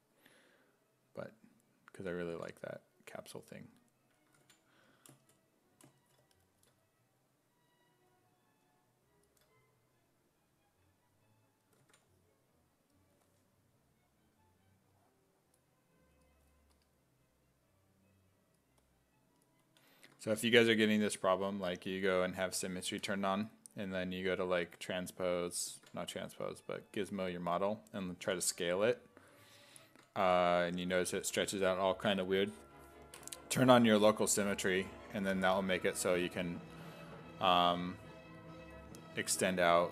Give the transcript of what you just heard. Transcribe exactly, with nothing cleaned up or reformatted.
but because I really like that capsule thing. So if you guys are getting this problem, like you go and have symmetry turned on, and then you go to like transpose, not transpose, but gizmo your model and try to scale it, uh, and you notice it stretches out all kind of weird, turn on your local symmetry, and then that will make it so you can um, extend out